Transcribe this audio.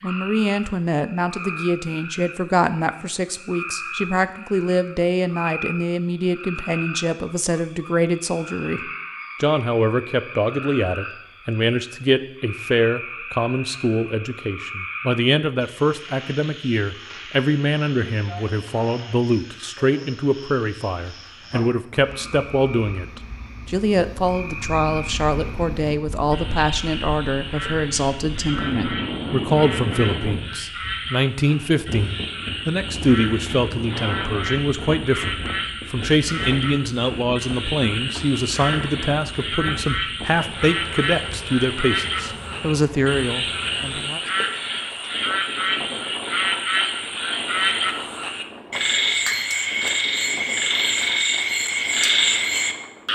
When Marie Antoinette mounted the guillotine, she had forgotten that for 6 weeks she practically lived day and night in the immediate companionship of a set of degraded soldiery. John, however, kept doggedly at it and managed to get a fair, common school education. By the end of that first academic year, every man under him would have followed the lute straight into a prairie fire and would have kept step while doing it. Juliette followed the trial of Charlotte Corday with all the passionate ardor of her exalted temperament. Recalled from Philippines, 1915. The next duty which fell to Lieutenant Pershing was quite different. From chasing Indians and outlaws in the plains, he was assigned to the task of putting some half-baked cadets through their paces. It was ethereal.